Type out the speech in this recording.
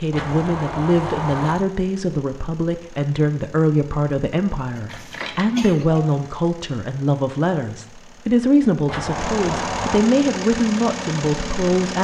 hated women that lived in the latter days of the Republic and during the earlier part of the Empire, and their well-known culture and love of letters, it is reasonable to suppose that they may have written much in both prose